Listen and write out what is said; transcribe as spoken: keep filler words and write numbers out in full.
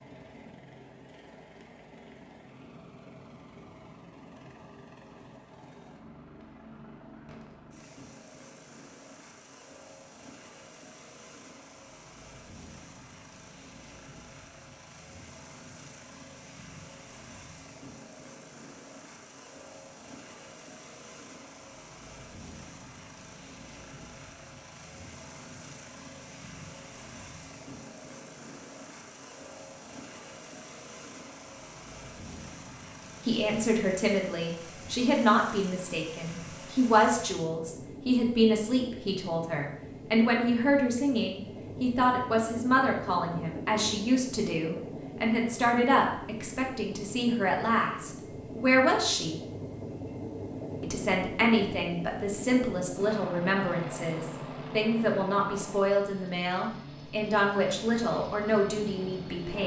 He answered her timidly. She had not been mistaken. He was Jules. He had been asleep, he told her, and when he heard her singing, he thought it was his mother calling him, as she used to do, and had started up, expecting to see her at last. Where was she? To send anything but the simplest little remembrances, things that will not be spoiled in the mail, and on which little or no duty need be paid.